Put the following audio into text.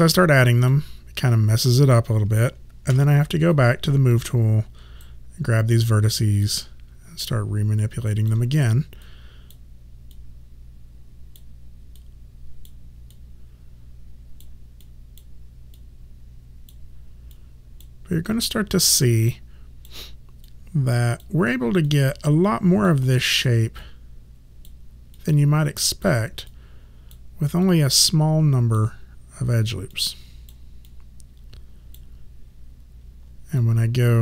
I start adding them, it kind of messes it up a little bit. And then I have to go back to the move tool, grab these vertices, and start remanipulating them again. But you're going to start to see that we're able to get a lot more of this shape than you might expect with only a small number of edge loops. And when I go